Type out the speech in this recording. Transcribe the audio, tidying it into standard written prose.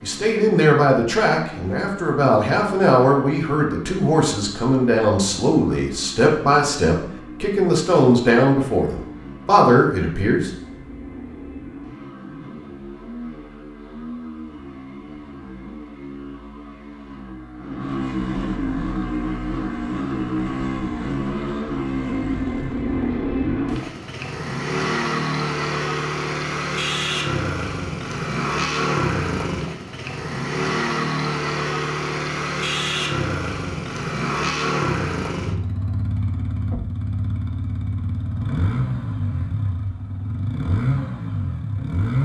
We stayed in there by the track, and after about half an hour we heard the 2 horses coming down slowly, step by step, kicking the stones down before them. Father, it appears.